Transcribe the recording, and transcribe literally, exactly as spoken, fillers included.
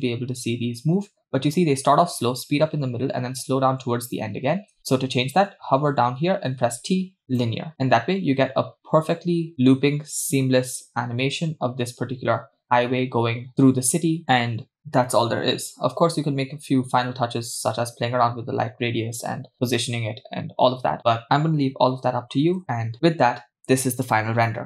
be able to see these move. But you see they start off slow, speed up in the middle, and then slow down towards the end again. So to change that, hover down here and press T, linear. And that way you get a perfectly looping, seamless animation of this particular highway going through the city, and that's all there is. Of course, you can make a few final touches such as playing around with the light radius and positioning it and all of that, but I'm going to leave all of that up to you. And with that, this is the final render.